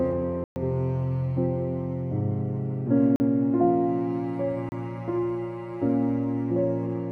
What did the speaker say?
(no speech)